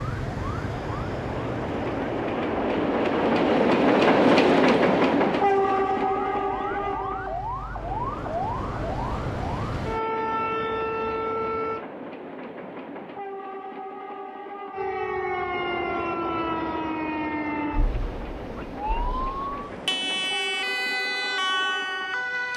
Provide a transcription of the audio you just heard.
(no speech)